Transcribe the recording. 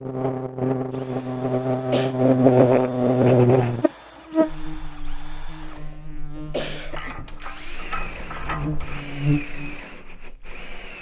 (no speech)